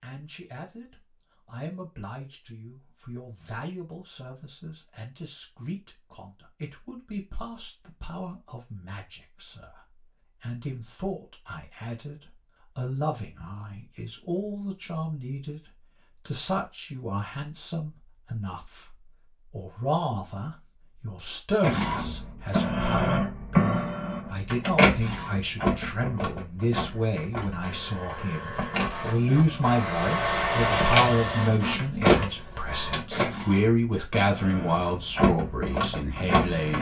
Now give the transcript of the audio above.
And she added, "I am obliged to you for your valuable services and discreet conduct. It would be past the power of magic, sir." And in thought I added, "A loving eye is all the charm needed. To such you are handsome enough, or rather your sternness has a power." I did not think I should tremble in this way when I saw him, or lose my voice or the power of motion in his presence. Weary with gathering wild strawberries in Hay Lane,